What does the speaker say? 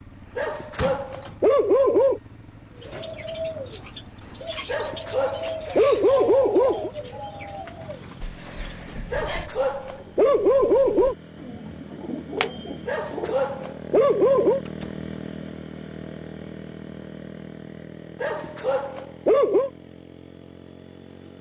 (no speech)